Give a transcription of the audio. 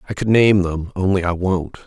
I could name them, only I won't.